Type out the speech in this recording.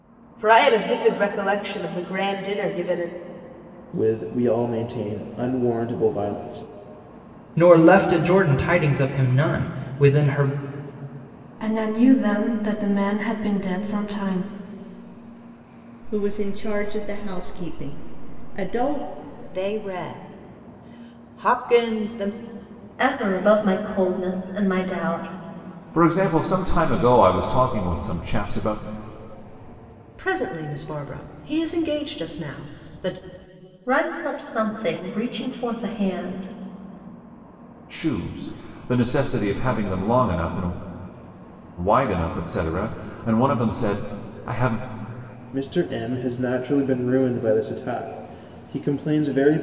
For I had a vivid recollection of the grand dinner given with, we all maintain, unwarrantable violence. Nor left at Jordan tidings of him none, within her. And I knew then that the man had been dead some time. Who was in charge of the housekeeping. They read. Hopkins, the ever above my coldness and my doubt. For example, some time ago I was talking with some chaps about... Presently, Miss Barbara. He is engaged just now. Rises up something, reaching forth a hand. Shoes. The necessity of having them long enough and wide enough, etc. And one of them said, I haven't... Mr. M has naturally been ruined by this attack. He complains very